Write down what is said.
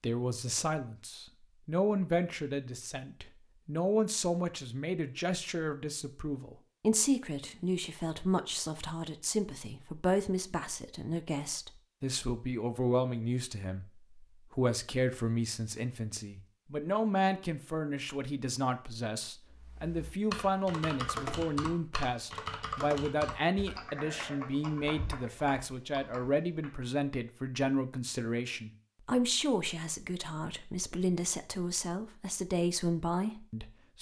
There was a silence. No one ventured a dissent. No one so much as made a gesture of disapproval. In secret, Lucia felt much soft-hearted sympathy for both Miss Bassett and her guest. This will be overwhelming news to him, who has cared for me since infancy. But no man can furnish what he does not possess, and the few final minutes before noon passed by without any addition being made to the facts which had already been presented for general consideration. "I'm sure she has a good heart," Miss Belinda said to herself as the days went by.